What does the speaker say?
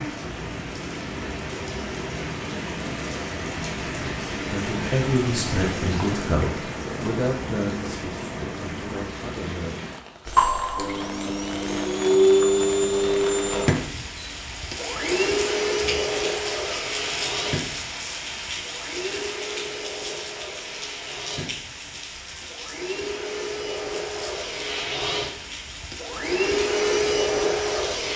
And in every respect in good health. Without plans which do not matter here.